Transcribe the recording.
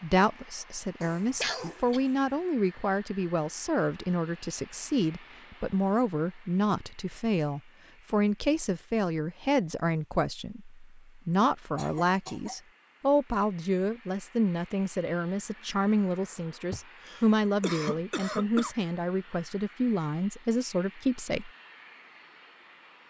"Doubtless," said Aramis, "for we not only require to be well served in order to succeed, but moreover not to fail; for in case of failure heads are in question, not for our lackeys." "Oh, pardieu, less than nothing," said Aramis, "a charming little seamstress, whom I love dearly, and from whose hand I requested a few lines as a sort of keepsake."